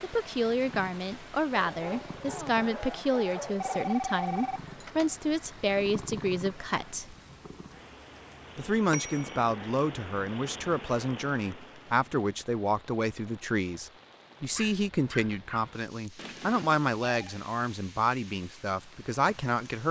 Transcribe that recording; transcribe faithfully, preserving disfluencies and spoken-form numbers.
The peculiar garment, or rather, this garment peculiar to a certain time, runs through its various degrees of cut. The three Munchkins bowed low to her and wished her a pleasant journey, after which they walked away through the trees. "You see," he continued confidently, "I don't mind my legs and arms and body being stuffed, because I cannot get hurt